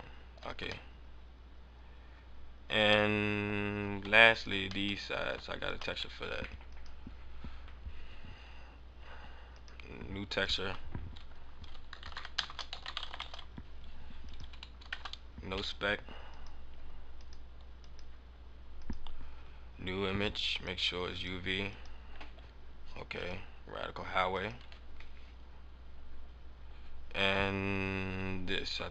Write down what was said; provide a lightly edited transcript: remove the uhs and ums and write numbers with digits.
Okay. And lastly, these sides, I got a texture for that. New texture. No spec. New image. Make sure it's UV. Okay. Radical highway. And this.